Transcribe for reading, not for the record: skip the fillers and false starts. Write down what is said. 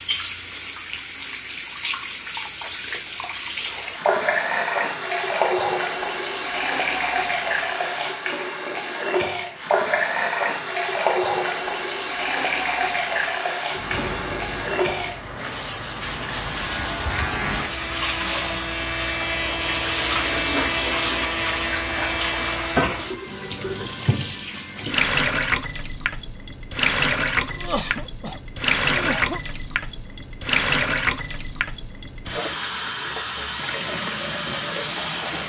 (no speech)